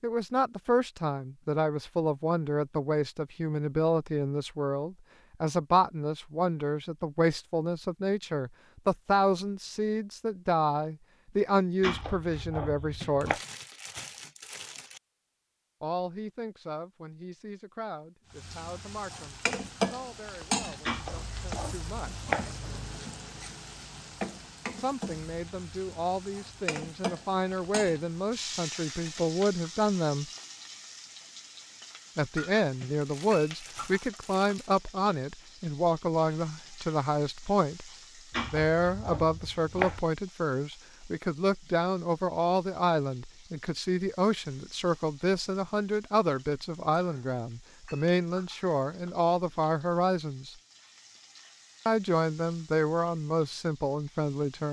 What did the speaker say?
It was not the first time that I was full of wonder at the waste of human ability in this world, as a botanist wonders at the wastefulness of nature, the thousand seeds that die, the unused provision of every sort. All he thinks of when he sees a crowd is how to mark them. It's all very well when you don't think too much. Something made them do all these things in a finer way than most country people would have done them. At the end, near the woods, we could climb up on it and walk along to the highest point. There, above the circle of pointed firs, we could look down over all the island and could see the ocean that circled this and 100 other bits of island ground, the mainland shore, and all the far horizons. I joined them. They were on most simple and friendly terms.